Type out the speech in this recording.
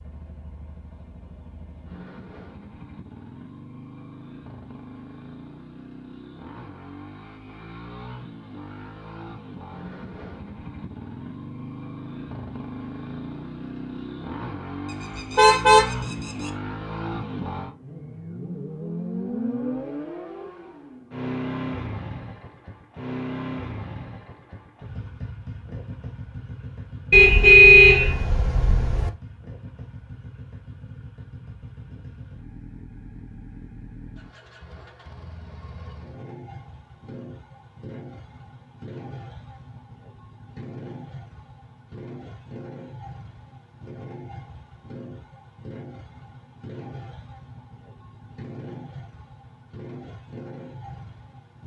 (no speech)